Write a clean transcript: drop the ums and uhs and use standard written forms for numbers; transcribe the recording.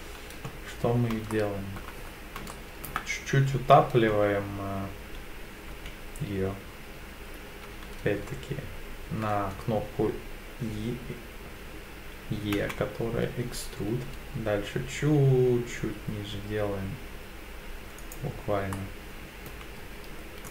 Что мы делаем? Чуть-чуть утапливаем ее. Опять-таки на кнопку E, которая Extrude. Дальше чуть-чуть ниже делаем. Буквально.